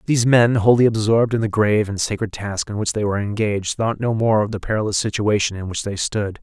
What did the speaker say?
These men, wholly absorbed in the grave and sacred task in which they were engaged, thought no more of the perilous situation in which they stood.